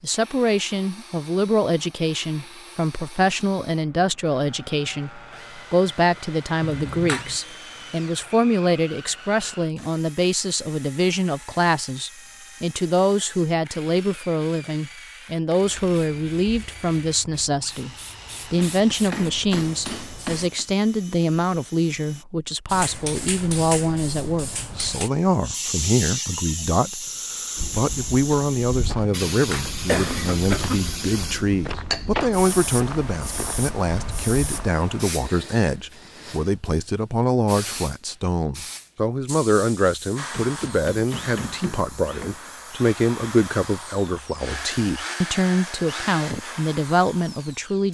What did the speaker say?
The separation of liberal education from professional and industrial education goes back to the time of the Greeks and was formulated expressly on the basis of a division of classes into those who had to labor for a living and those who were relieved from this necessity. The invention of machines has extended the amount of leisure which is possible even while one is at work. So they are. From here, agreed Dot. But if we were on the other side of the river, we would find them to be big trees. But they always returned to the basket and at last carried it down to the water's edge, where they placed it upon a large flat stone. So his mother undressed him, put him to bed, and had the teapot brought in to make him a good cup of elderflower tea. He turned to account in the development of a truly